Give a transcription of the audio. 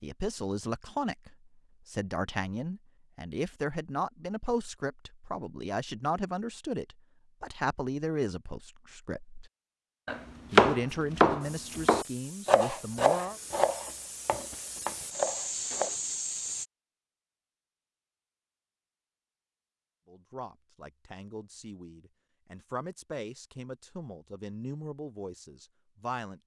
"The epistle is laconic," said D'Artagnan, "and if there had not been a postscript, probably I should not have understood it. But happily there is a postscript. He would enter into the minister's schemes with the more... dropped like tangled seaweed, and from its base came a tumult of innumerable voices, violent